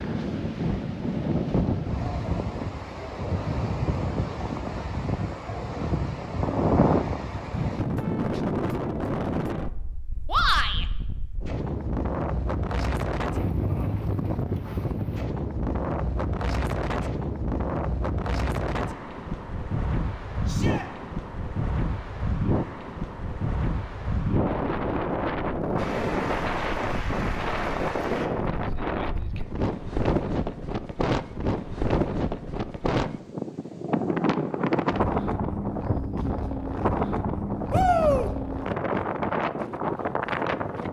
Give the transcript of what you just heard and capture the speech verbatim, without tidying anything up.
(no speech)